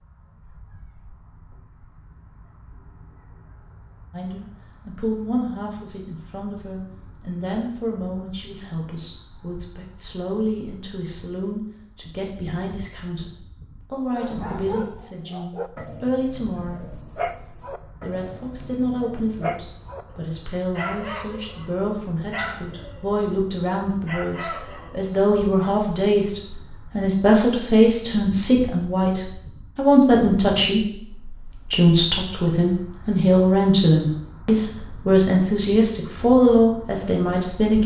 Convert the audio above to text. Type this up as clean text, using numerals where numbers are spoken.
behind her and pulling one half of it in front of her, and then for a moment she was helpless. Woods backed slowly into his saloon to get behind his counter. "All right, Uncle Billy," said June. "Early tomorrow." The red fox did not open his lips, but his pale eyes searched the girl from head to foot. The boy looked around at the birds as though he were half dazed, and his baffled face turned sick and white. "I won't let them touch you." June stopped with him, and Hale ran to them. These were as enthusiastic for the law as they might have been against